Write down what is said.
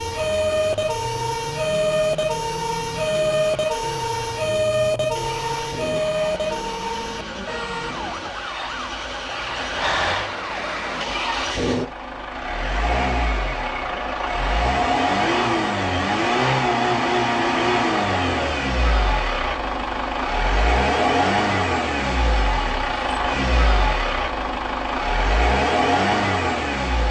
(no speech)